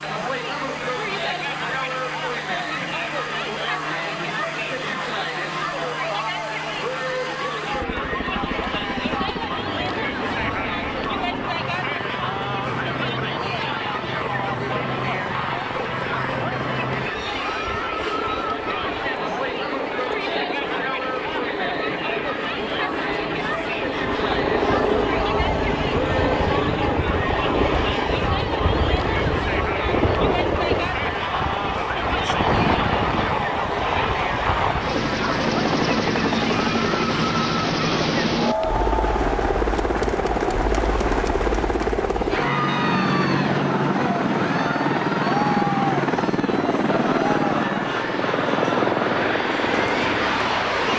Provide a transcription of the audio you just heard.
(no speech)